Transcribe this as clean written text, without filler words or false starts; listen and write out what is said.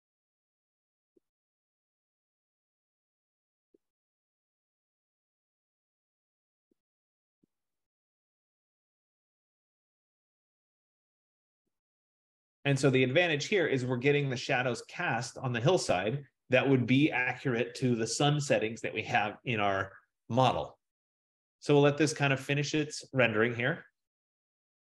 And so the advantage here is we're getting the shadows cast on the hillside that would be accurate to the sun settings that we have in our model. So we'll let this kind of finish its rendering here.